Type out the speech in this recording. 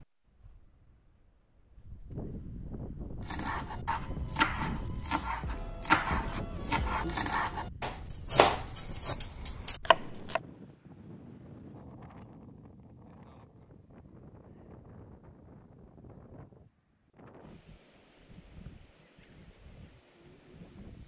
(no speech)